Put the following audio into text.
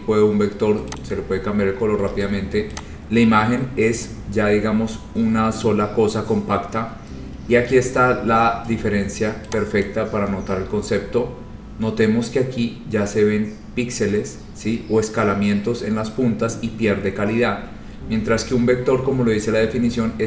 puede un vector, se le puede cambiar el color rápidamente. La imagen es ya digamos una sola cosa compacta, y aquí está la diferencia perfecta para notar el concepto. Notemos que aquí ya se ven píxeles, ¿sí? O escalamientos en las puntas y pierde calidad, mientras que un vector, como lo dice la definición,